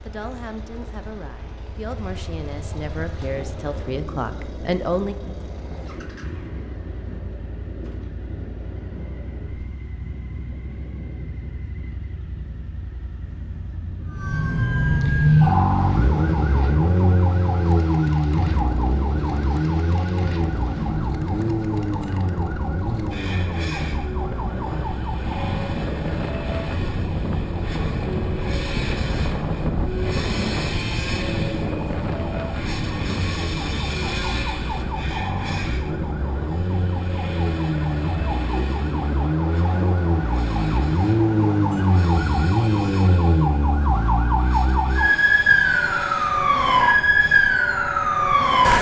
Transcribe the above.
The Dullhamptons have arrived. The old Marchioness never appears till 3 o'clock, and only...